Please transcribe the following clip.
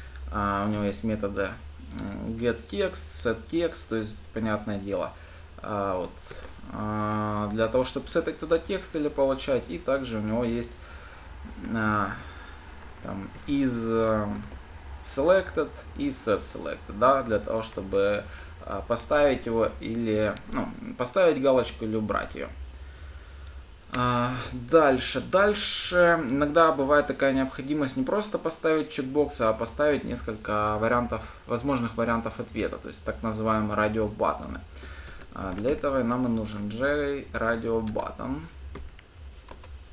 У него есть методы getText, setText, то есть, понятное дело, для того, чтобы сетать туда текст или получать. И также у него есть там is selected и setSelected, да, для того, чтобы поставить его или поставить галочку или убрать ее. Дальше иногда бывает такая необходимость не просто поставить чекбокс, а поставить несколько возможных вариантов ответа, то есть так называемые радиобаттоны. Для этого нам и нужен JRadioButton.